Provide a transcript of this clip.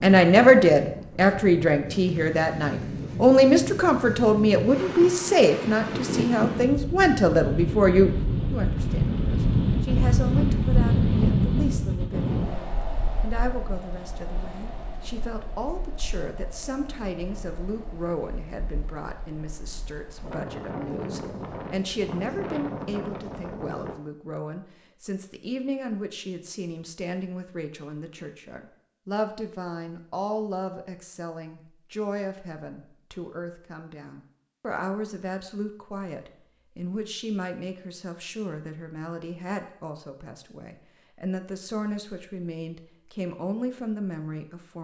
And I never did, after he drank tea here that night. Only Mr. Comfort told me it wouldn't be safe not to see how things went a little before you understand, Doris. She has only to put out her hand the least little bit, and I will go the rest of the way. She felt all but sure that some tidings of Luke Rowan had been brought in Mrs. Sturt's budget of news, and she had never been able to think well of Luke Rowan since the evening on which she had seen him standing with Rachel in the churchyard. Love divine, all love excelling, joy of heaven, to earth come down. For hours of absolute quiet, in which she might make herself sure that her malady had also passed away, and that the soreness which remained came only from the memory of former